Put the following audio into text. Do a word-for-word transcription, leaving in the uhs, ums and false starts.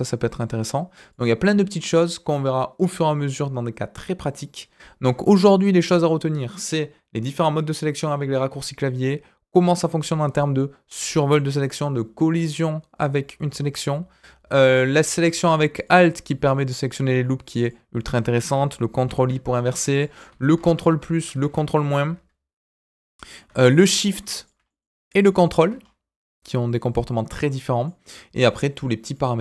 Ça, ça peut être intéressant. Donc, il y a plein de petites choses qu'on verra au fur et à mesure dans des cas très pratiques. Donc, aujourd'hui, les choses à retenir, c'est les différents modes de sélection avec les raccourcis clavier, comment ça fonctionne en termes de survol de sélection, de collision avec une sélection, euh, la sélection avec Alt qui permet de sélectionner les loops qui est ultra intéressante, le contrôle I pour inverser, le contrôle plus, le contrôle moins, euh, le Shift et le contrôle qui ont des comportements très différents, et après tous les petits paramètres.